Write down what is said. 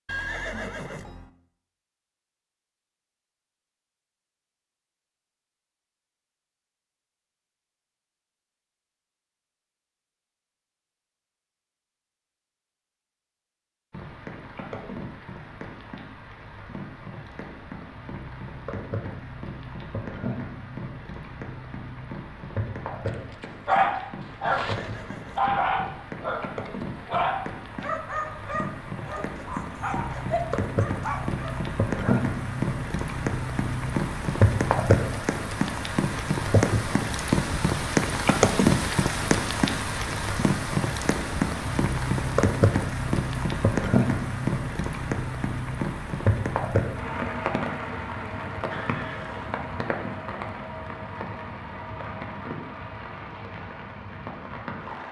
(no speech)